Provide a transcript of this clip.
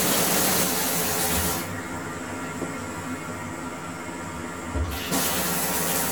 (no speech)